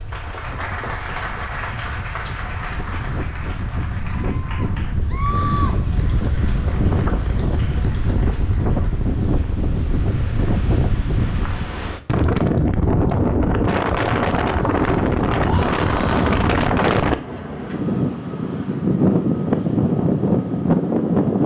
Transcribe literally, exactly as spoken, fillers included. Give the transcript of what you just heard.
(no speech)